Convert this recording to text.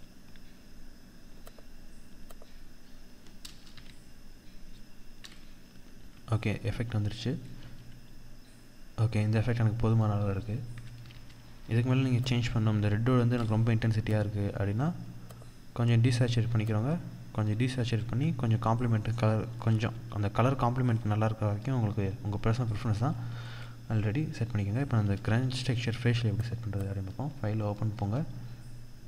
Okay effect வந்துருச்சு. Okay இந்த effect எனக்கு போதுமான அளவு இருக்குது. இதுக்கு மேலே நீங்கள் சேஞ்ச் பண்ணணும். இந்த ரெட்டோடு வந்து எனக்கு ரொம்ப இன்டென்சிட்டியாக இருக்குது அப்படின்னா கொஞ்சம் டீசேச்சுரேட் பண்ணிக்கிறவங்க கொஞ்சம் டீசேச்சுரேட் பண்ணி கொஞ்சம் காம்ப்ளிமெண்ட் கலர் கொஞ்சம் அந்த கலர் காம்ப்ளிமெண்ட் நல்லா இருக்க வரைக்கும் உங்களுக்கு உங்கள் பர்சனல் ப்ரிஃபரன்ஸ் தான். ஆல்ரெடி செட் பண்ணிக்கோங்க. இப்போ அந்த கிரன்ச் டெக்ஸ்சர் ஃபேஷியல் எப்படி செட் பண்ணுறது அப்படின்னு பார்ப்போம். ஃபைல் ஓப்பன் போங்க.